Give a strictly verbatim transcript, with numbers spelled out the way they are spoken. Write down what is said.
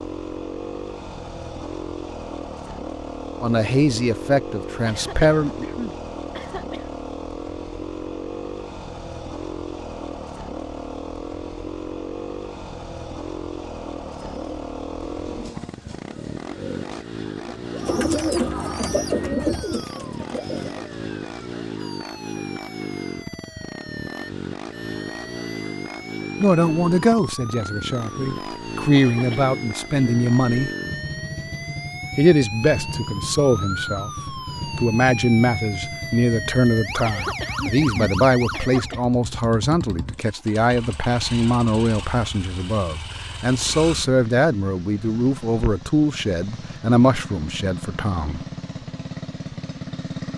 on a hazy effect of transparent "No, I don't want to go," said Jessica sharply, querying about and spending your money. He did his best to console himself, to imagine matters near the turn of the tide. These, by the by, were placed almost horizontally to catch the eye of the passing monorail passengers above, and so served admirably to roof over a tool shed and a mushroom shed for Tom.